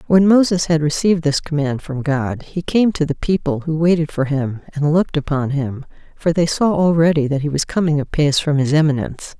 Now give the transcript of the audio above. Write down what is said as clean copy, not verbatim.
When Moses had received this command from God, he came to the people who waited for him and looked upon him, for they saw already that he was coming apace from his eminence.